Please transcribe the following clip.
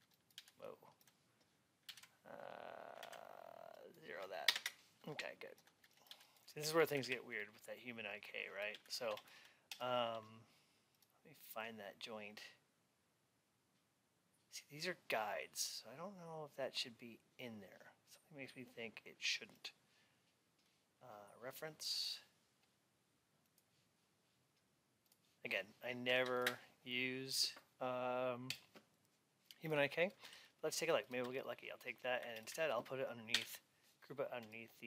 Whoa. Zero that. Okay, good. So this is where things get weird with that human IK, right? So let me find that joint. See, these are guides, so I don't know if that should be in there. Something makes me think it shouldn't. Reference. Again, I never use human IK. Let's take a look. Maybe we'll get lucky. I'll take that, and instead I'll put it underneath, group it underneath